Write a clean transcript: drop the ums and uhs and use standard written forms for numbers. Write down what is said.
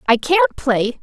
I can't play